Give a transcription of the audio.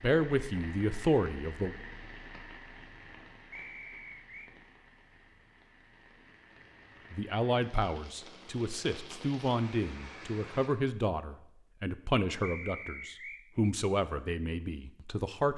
Bear with you the authority of the... Allied powers to assist Thuvon Din to recover his daughter and punish her abductors, whomsoever they may be. To the heart